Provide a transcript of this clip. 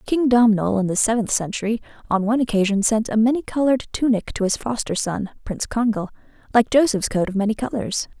King Domnall in the 7th century on one occasion sent a many-colored tunic to his foster son, Prince Congal, like Joseph's coat of many colors,